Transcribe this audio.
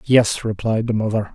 "Yes," replied the mother.